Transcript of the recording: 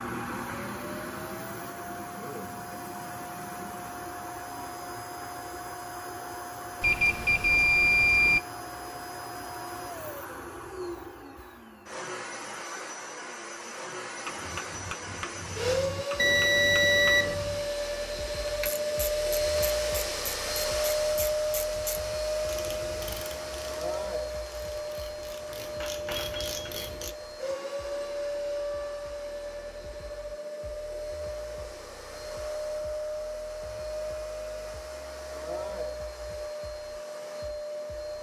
(no speech)